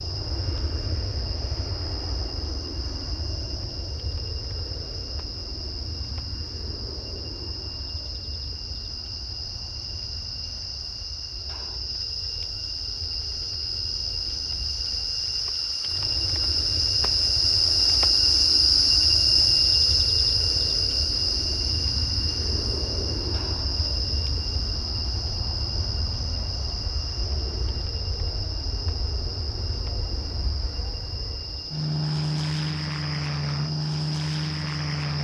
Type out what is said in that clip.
(no speech)